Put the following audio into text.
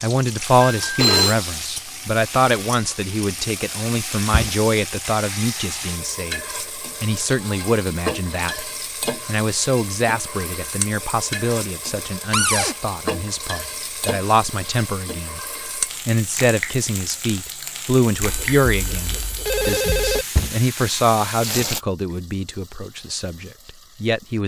I wanted to fall at his feet in reverence, but I thought at once that he would take it only for my joy at the thought of Nietzsche's being saved, and he certainly would have imagined that, and I was so exasperated at the mere possibility of such an unjust thought on his part that I lost my temper again, and instead of kissing his feet, flew into a fury again. Business. And he foresaw how difficult it would be to approach the subject. Yet he was